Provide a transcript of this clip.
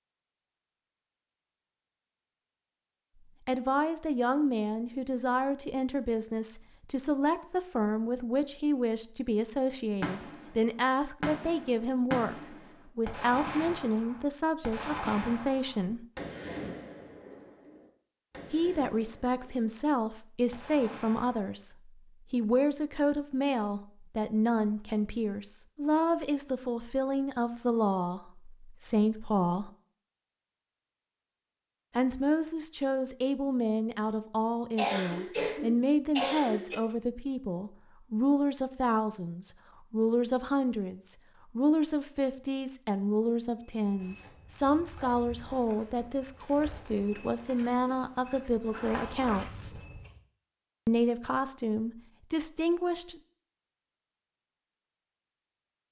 Advised a young man who desired to enter business to select the firm with which he wished to be associated, then asked that they give him work, without mentioning the subject of compensation. He that respects himself is safe from others. He wears a coat of mail that none can pierce. Love is the fulfilling of the law. St. Paul. And Moses chose able men out of all Israel, and made them heads over the people, rulers of thousands, rulers of hundreds, rulers of 50s, and rulers of 10s. Some scholars hold that this coarse food was the manna of the biblical accounts. Native costume distinguished